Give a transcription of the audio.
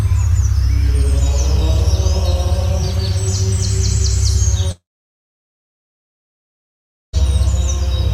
(no speech)